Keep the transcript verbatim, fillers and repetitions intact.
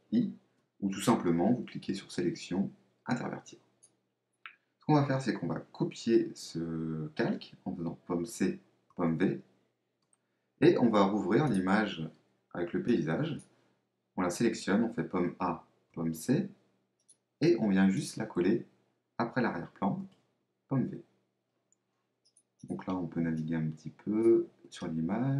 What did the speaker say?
ou tout simplement vous cliquez sur sélection, intervertir. Ce qu'on va faire, c'est qu'on va copier ce calque en faisant pomme C, pomme V, et on va rouvrir l'image avec le paysage. On la sélectionne, on fait pomme A, pomme C, et on vient juste la coller après l'arrière-plan, pomme V. Donc là, on peut naviguer un petit peu sur l'image.